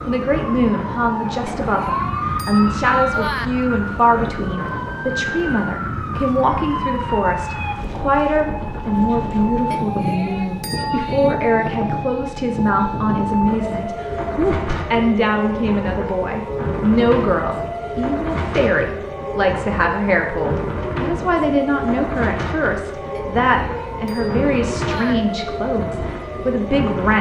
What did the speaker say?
The great moon hung just above them, and the shadows were few and far between. The Tree Mother came walking through the forest, quieter and more beautiful than the moon. Before Eric had closed his mouth on his amazement, and down came another boy. No girl, even a fairy, likes to have her hair pulled. That is why they did not know her at first. That, and her very strange clothes, with a big wren